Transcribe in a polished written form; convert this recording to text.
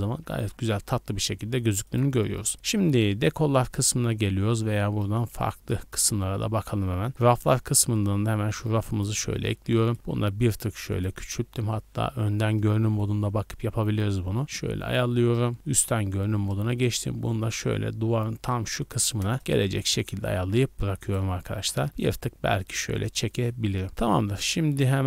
zaman gayet güzel, tatlı bir şekilde gözüktüğünü görüyoruz. Şimdi dekorlar kısmına geliyoruz veya buradan farklı kısımlara da bakalım hemen. Raflar kısmından da hemen şu rafımızı şöyle ekliyorum. Bunu bir tık şöyle küçülttüm. Hatta önden görünüm modunda bakıp yapabiliriz bunu. Şöyle ayarlıyorum. Üstten görünüm moduna geçtim. Bunu da şöyle duvarın tam şu kısmına gelecek şekilde ayarlayıp bırakıyorum arkadaşlar. Bir tık belki şöyle çekebilirim. Tamamdır. Şimdi hemen